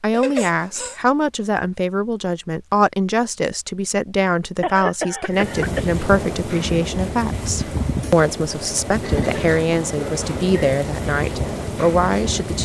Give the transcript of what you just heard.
I only ask, how much of that unfavorable judgment ought in justice to be set down to the fallacies connected with an imperfect appreciation of facts? Lawrence must have suspected that Harry Annesley was to be there that night, or why should the